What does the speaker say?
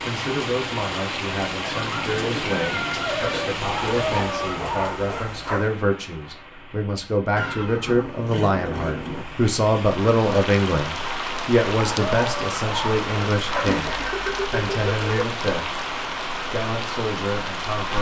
Consider those monarchs who have in some curious way touched the popular fancy without reference to their virtues. We must go back to Richard of the Lion Heart, who saw but little of England, yet was the best essentially English king; and to Henry V., gallant soldier and conqueror